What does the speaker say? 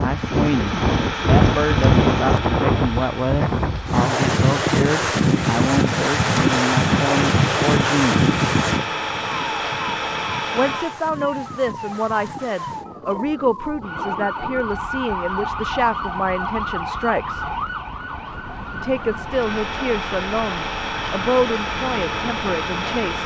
Hi, Sweeney. That bird doesn't stop predicting wet weather. I'll get so scared I won't burst even my tail before June. Whence hast thou noticed this, and what I said? A regal prudence is that peerless seeing in which the shaft of my intention strikes. Taketh still her tierce unknown, abode in quiet, temperate, and chaste.